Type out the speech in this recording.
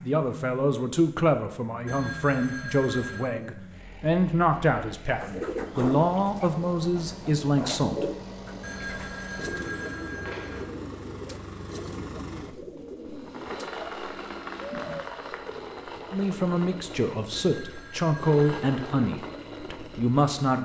The other fellows were too clever for my young friend, Joseph Wegg, and knocked out his patent. The law of Moses is like salt. Made from a mixture of soot, charcoal, and honey. You must not